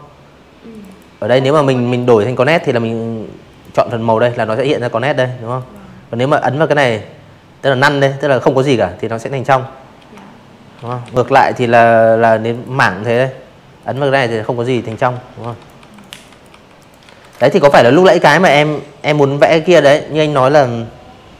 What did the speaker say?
Ở đây nếu mà mình đổi thành connect thì là mình chọn phần màu đây là nó sẽ hiện ra connect đây, đúng không? Còn nếu mà ấn vào cái này tức là none đây, tức là không có gì cả thì nó sẽ thành trong, đúng không? Ngược lại thì là đến mảng thế đây, ấn vào cái này thì không có gì thành trong, đúng không? Đấy thì có phải là lúc nãy cái mà em muốn vẽ kia đấy, như anh nói là